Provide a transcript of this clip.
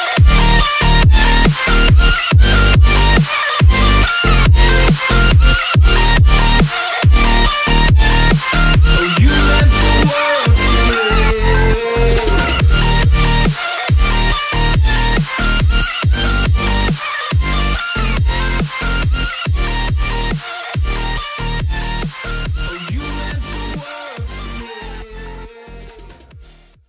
(no speech)